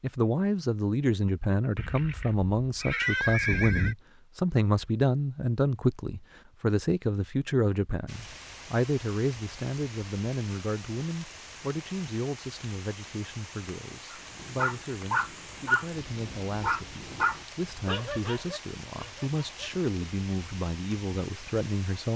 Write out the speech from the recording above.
If the wives of the leaders in Japan are to come from among such a class of women, something must be done, and done quickly, for the sake of the future of Japan, either to raise the standards of the men in regard to women, or to change the old system of education for girls. By the servants, she decided to make a last appeal, this time to her sister-in-law, who must surely be moved by the evil that was threatening herself